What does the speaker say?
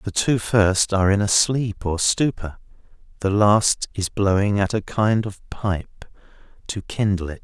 The two first are in a sleep or stupor. The last is blowing at a kind of pipe to kindle it.